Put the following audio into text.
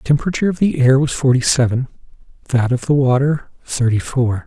Temperature of the air was 47, that of the water 34.